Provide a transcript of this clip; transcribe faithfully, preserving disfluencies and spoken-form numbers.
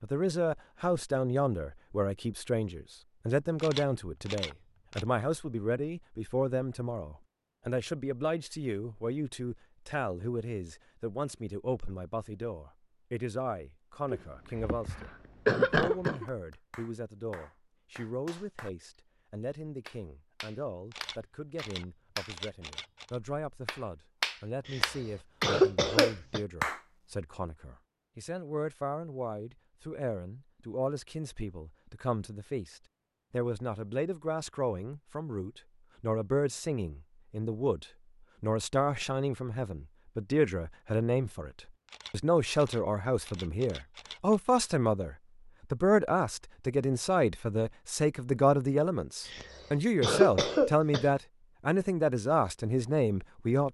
But there is a house down yonder where I keep strangers, and let them go down to it today, and my house will be ready before them tomorrow. And I should be obliged to you were you to tell who it is that wants me to open my bothy door. It is I, Connachar, King of Ulster. The poor woman heard who was at the door. She rose with haste, and let in the king, and all that could get in of his retinue. Now dry up the flood, and let me see if I can behold Deirdre, said Connachar. He sent word far and wide, through Erin, to all his kinspeople, to come to the feast. There was not a blade of grass growing from root, nor a bird singing in the wood, nor a star shining from heaven, but Deirdre had a name for it. There's no shelter or house for them here. Oh, foster mother! The bird asked to get inside for the sake of the god of the elements. And you yourself tell me that anything that is asked in his name we ought